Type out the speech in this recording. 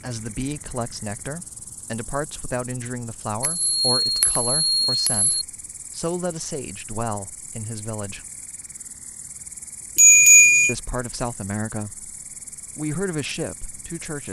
as the bee collects nectar and departs without injuring the flower, or its color or scent, so let a sage dwell in his village. This part of South America, we heard of a ship, 2 churches,